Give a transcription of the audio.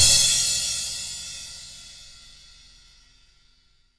(no speech)